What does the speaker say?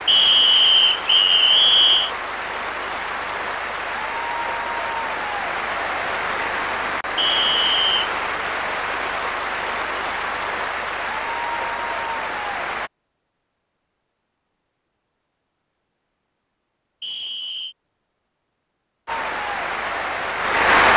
(no speech)